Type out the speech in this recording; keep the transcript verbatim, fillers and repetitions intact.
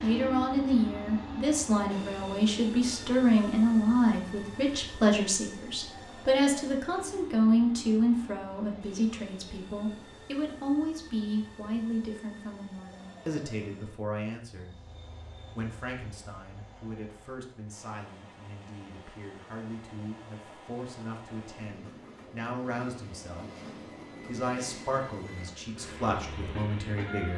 Later on in the year, this line of railway should be stirring and alive with rich pleasure seekers. But as to the constant going to and fro of busy tradespeople, it would always be widely different from the northern. I hesitated before I answered. When Frankenstein, who had at first been silent and indeed appeared hardly to have force enough to attend, now aroused himself. His eyes sparkled and his cheeks flushed with momentary vigor.